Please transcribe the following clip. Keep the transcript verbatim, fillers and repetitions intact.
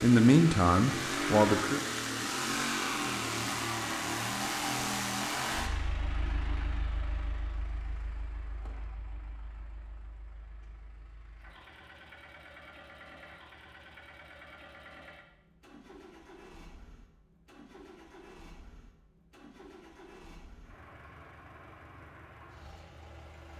In the meantime, while the crew